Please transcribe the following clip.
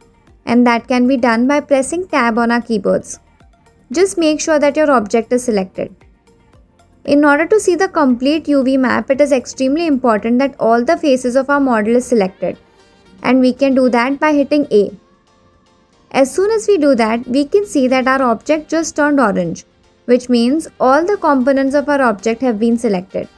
and that can be done by pressing tab on our keyboards. Just make sure that your object is selected. In order to see the complete UV map, it is extremely important that all the faces of our model is selected, and we can do that by hitting A. As soon as we do that, we can see that our object just turned orange, which means all the components of our object have been selected.